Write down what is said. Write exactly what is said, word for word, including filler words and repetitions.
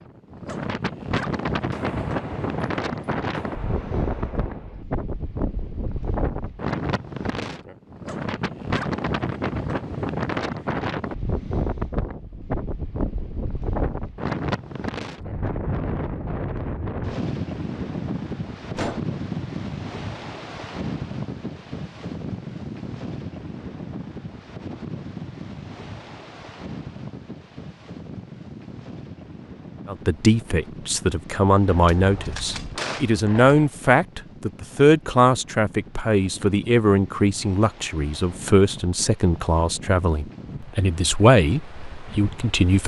The defects that have come under my notice. It is a known fact that the third-class traffic pays for the ever-increasing luxuries of first and second-class travelling, and in this way, you would continue